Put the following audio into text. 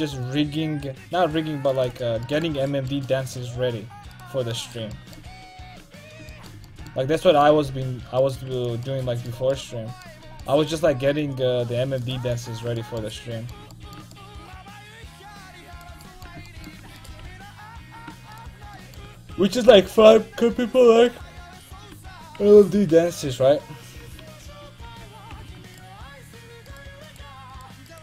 just rigging, not rigging, but like getting MMD dances ready for the stream. Like that's what I was doing like before stream. I was just like getting the MMD dances ready for the stream. Which is like fun, cause people like MMD dances, right?